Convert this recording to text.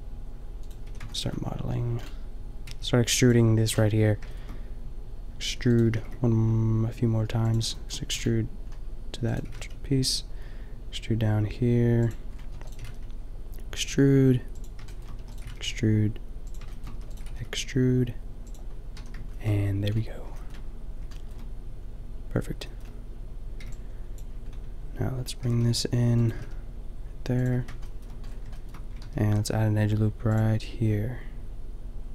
Start modeling. Start extruding this right here. Extrude a few more times. Just extrude to that piece. Extrude down here. Extrude. Extrude. Extrude. And there we go. Perfect. Now let's bring this in right there. And let's add an edge loop right here.